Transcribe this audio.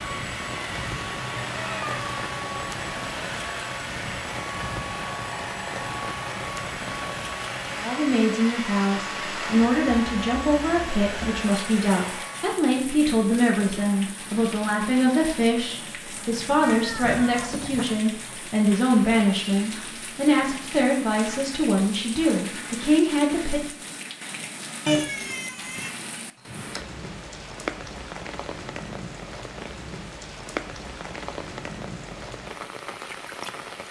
All the maids in your palace and order them to jump over a pit which must be dug. At length he told them everything, about the laughing of the fish, his father's threatened execution, and his own banishment, and asked their advice as to what he should do. The king had the pit.